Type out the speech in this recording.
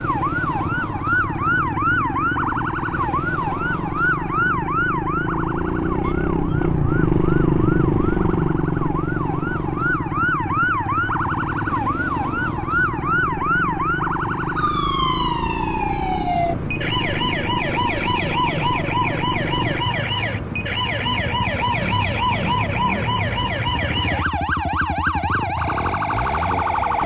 (no speech)